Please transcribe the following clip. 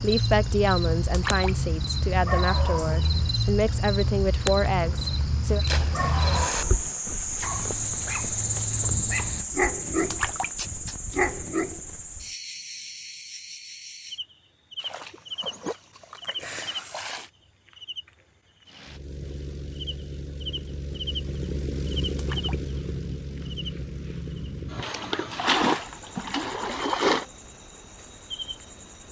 Leave back the almonds and pine seeds to add them afterward, and mix everything with 4 eggs.